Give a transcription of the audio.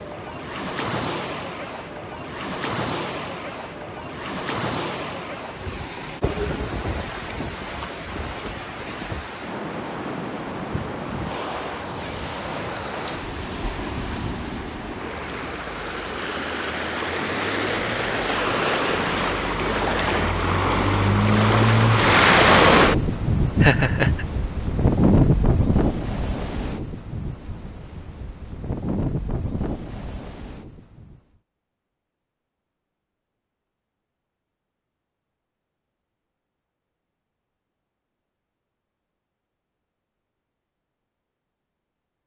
(no speech)